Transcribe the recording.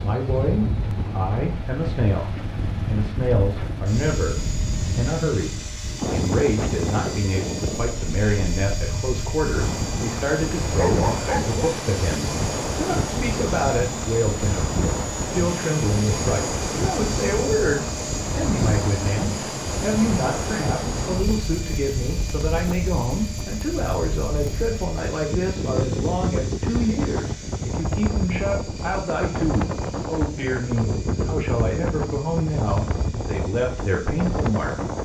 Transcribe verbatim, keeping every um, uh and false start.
My boy, I am a snail, and snails are never in a hurry. Enraged at not being able to fight the marionette at close quarters, he started to throw all kinds of books at him. "Do not speak about it," wailed Pinocchio, still trembling with fright. "Do not say a word. Tell me, my good man, have you not perhaps a little soup to give me so that I may go home? And two hours on a dreadful night like this are as long as two years. If you keep them shut, I'll die too. Oh dear me, how shall I ever go home now?" They left their painful mark